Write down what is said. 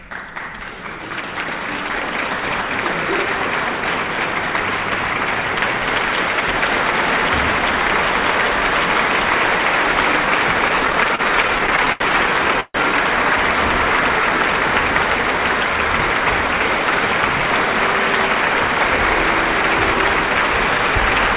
(no speech)